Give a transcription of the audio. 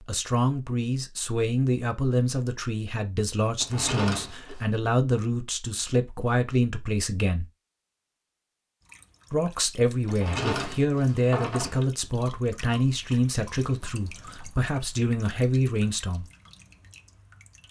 A strong breeze swaying the upper limbs of the tree had dislodged the stones and allowed the roots to slip quietly into place again. Rocks everywhere, with here and there a discolored spot where tiny streams had trickled through, perhaps during a heavy rainstorm.